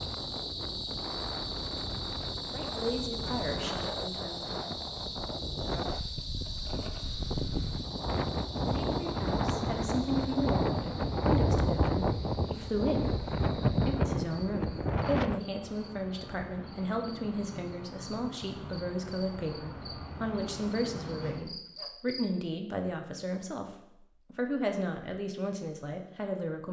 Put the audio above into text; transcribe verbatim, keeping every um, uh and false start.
Bright blazing fire shot up in front of them. The neighboring house had something familiar about it. Windows stood open. He flew in. It was his own room, big and handsomely furnished apartment, and held between his fingers a small sheet of rose-colored paper, on which some verses were written, written indeed by the officer himself, for who has not, at least once in his life, had a lyrical